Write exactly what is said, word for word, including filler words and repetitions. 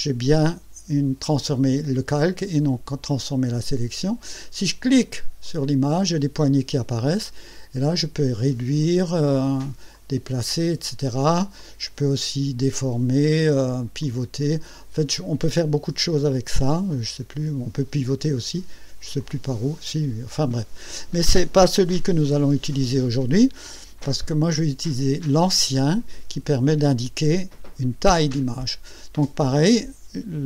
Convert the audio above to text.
j'ai bien une, transformé le calque et non transformé la sélection. Si je clique sur l'image, il y a des poignées qui apparaissent. Et là, je peux réduire, euh, déplacer, et cetera. Je peux aussi déformer, euh, pivoter. En fait, on peut faire beaucoup de choses avec ça. Je sais plus, on peut pivoter aussi. Je ne sais plus par où. Si, enfin bref. Mais ce n'est pas celui que nous allons utiliser aujourd'hui, parce que moi, je vais utiliser l'ancien qui permet d'indiquer une taille d'image. Donc pareil,